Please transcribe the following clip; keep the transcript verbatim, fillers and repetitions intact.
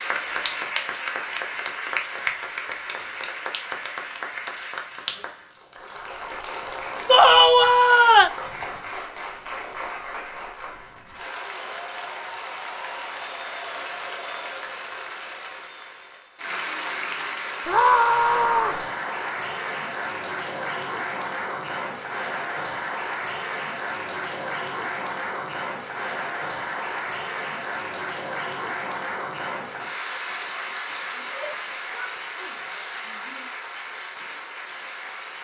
(no speech)